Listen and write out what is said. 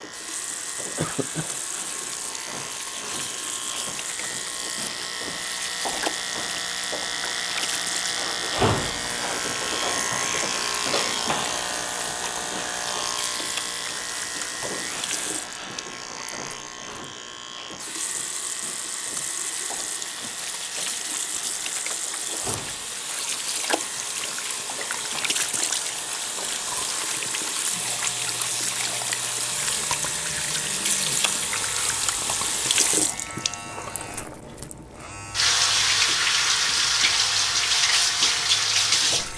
(no speech)